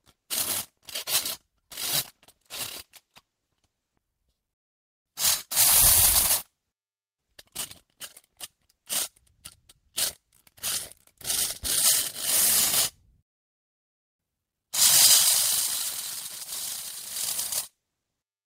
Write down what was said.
(no speech)